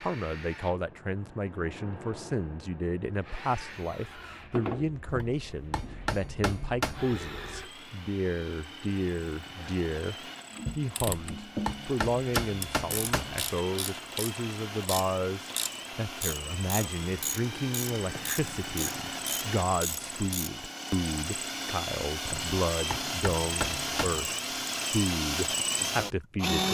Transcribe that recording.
Karma, they call that transmigration for sins you did in a past life. The reincarnation met him Pike Hoses. Dear, dear, dear. He hummed, prolonging in solemn echo the closes of the bars. Better imagine it drinking electricity. God's food. Food. Kyle. Blood. Dung. Earth. Food. Have to feed it